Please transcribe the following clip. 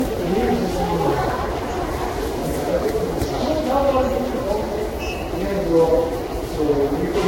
(no speech)